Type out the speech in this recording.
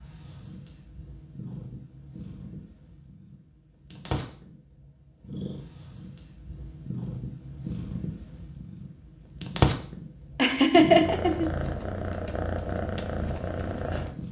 (no speech)